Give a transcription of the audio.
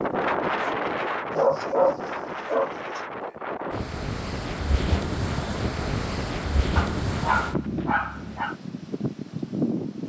(no speech)